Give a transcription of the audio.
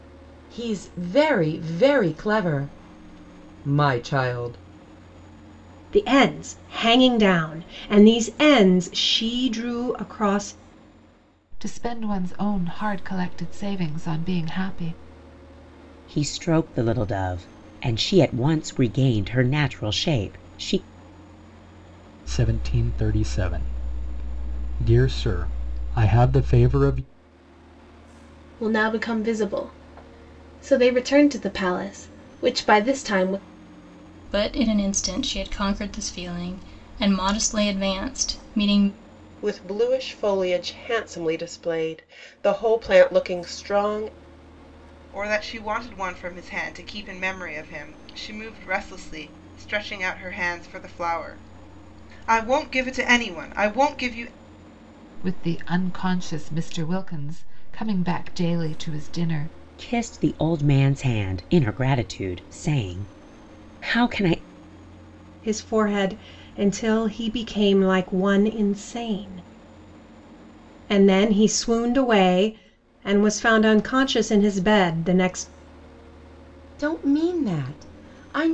He's very, very clever. My child. The ends hanging down, and these ends she drew across. To spend one's own hard-collected savings on being happy. He stroked the little dove, and she at once regained her natural shape. 1737. Dear Sir, I have the favor of... will now become visible. So they returned to the palace, which by this time... But in an instant she had conquered this feeling, and modestly advanced, meeting... with bluish foliage handsomely displayed, the whole plant looking strong, or that she wanted one from his hand to keep in memory of him. She moved restlessly, stretching out her hands for the flower. I won't give it to anyone. I won't give you... With the unconscious Mr. Wilkins, coming back daily to his dinner, kissed the old man's hand in her gratitude, saying, How can I... his forehead until he became like one insane. And then he swooned away and was found unconscious in his bed the next... Don't mean that.